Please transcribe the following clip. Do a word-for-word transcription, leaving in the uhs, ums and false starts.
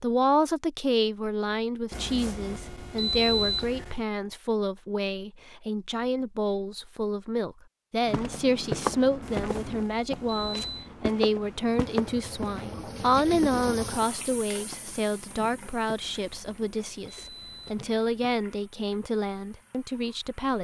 The walls of the cave were lined with cheeses, and there were great pans full of whey, and giant bowls full of milk. Then Circe smote them with her magic wand, and they were turned into swine. On and on across the waves sailed the dark-prowed ships of Odysseus, until again they came to land, and to reach the palace.